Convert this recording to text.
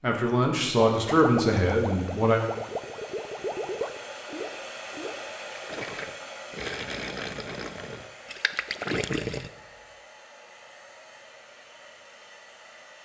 After lunch, saw a disturbance ahead, and what I...